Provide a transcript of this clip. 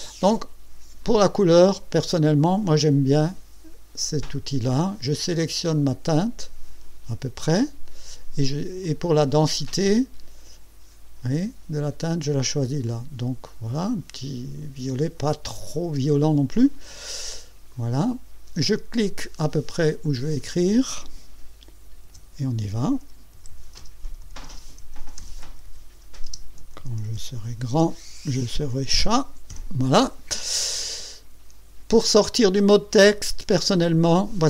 Donc pour la couleur, personnellement, moi j'aime bien cet outil-là. Je sélectionne ma teinte à peu près, et pour la densité, oui, de la teinte, je la choisis là. Donc voilà, un petit violet, pas trop violent non plus. Voilà, je clique à peu près où je vais écrire et on y va. Quand je serai grand, je serai chat. Voilà. Pour sortir du mode texte, personnellement,